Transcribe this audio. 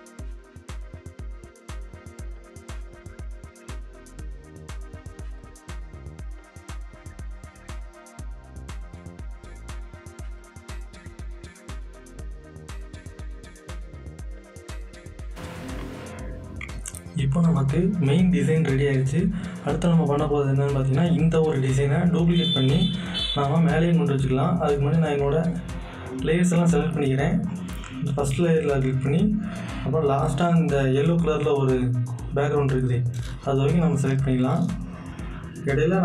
இப்போ நமக்கு main design ready ஆயிடுச்சு. அடுத்து நம்ம பண்ண போகிறது என்னென்னு பார்த்தீங்கன்னா, இந்த ஒரு டிசைனை டூப்ளிகேட் பண்ணி நாம் மேலேயும் கொண்டு வச்சுக்கலாம். அதுக்கு முன்னாடி நான் என்னோடய லேயர்ஸ் எல்லாம் செலக்ட் பண்ணிக்கிறேன். இந்த ஃபஸ்ட் லேயரில் கிளிக் பண்ணி அப்புறம் லாஸ்ட்டாக இந்த எல்லோ கலரில் ஒரு பேக்ரவுண்ட் இருக்குது, அது வரைக்கும் நம்ம செலக்ட் பண்ணிக்கலாம். இடையில